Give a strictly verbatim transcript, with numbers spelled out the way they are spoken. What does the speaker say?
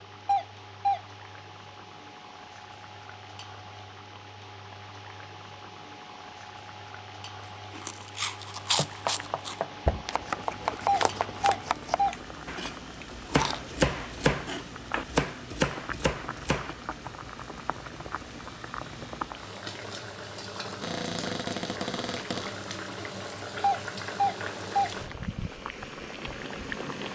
(no speech)